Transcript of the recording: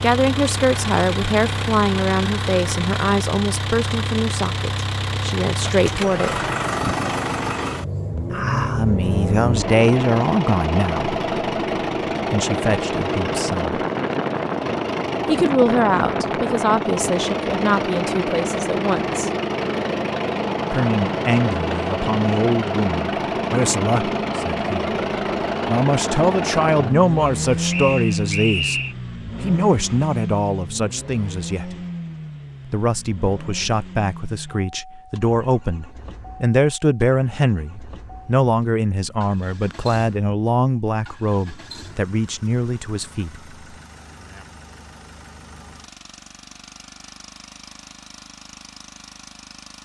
gathering her skirts higher with hair flying around her face and her eyes almost bursting from their sockets. She ran straight toward it. Ah, me, those days are all gone now. And she fetched a deep sigh. He could rule her out, because obviously she could not be in two places at once. Turning angrily upon the old woman, Ursula, said he, thou must tell the child no more such stories as these. He knoweth not at all of such things as yet. The rusty bolt was shot back with a screech, the door opened, and there stood Baron Henry, no longer in his armor, but clad in a long black robe that reached nearly to his feet.